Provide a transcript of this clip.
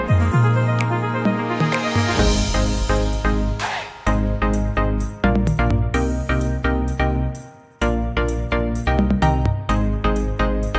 (no speech)